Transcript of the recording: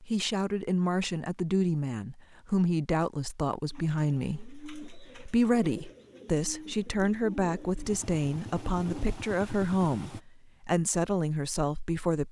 He shouted in Martian at the duty man, whom he doubtless thought was behind me. "Be ready." This she turned her back with disdain upon the picture of her home, and settling herself before the